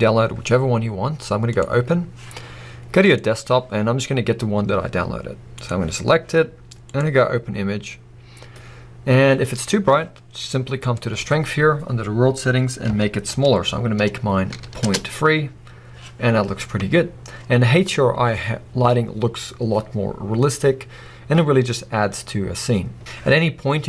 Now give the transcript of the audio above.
download whichever one you want. So I'm going to go open, go to your desktop, and I'm just going to get the one that I downloaded. So I'm going to select it and I go open image. And if it's too bright, simply come to the strength here under the world settings and make it smaller. So I'm going to make mine 0.3, and that looks pretty good. And the HDRI lighting looks a lot more realistic, and it really just adds to a scene. At any point,